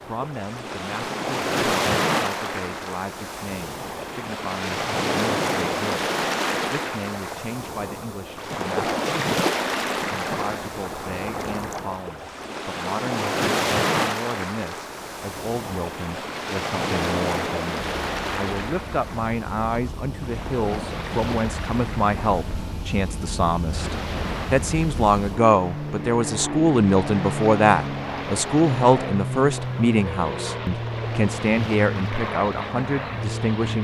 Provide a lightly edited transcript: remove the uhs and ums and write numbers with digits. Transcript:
From them, the Massachusetts Bay derived its name, signifying great wood. This name was changed by the English to Massachusetts, and applied to both bay and colony. But modern Milton is more than this, as old Milton was something more than this. I will lift up mine eyes unto the hills, from whence cometh my help, chants the psalmist. That seems long ago, but there was a school in Milton before that, a school held in the first meeting house. Can stand here and pick out 100 distinguishing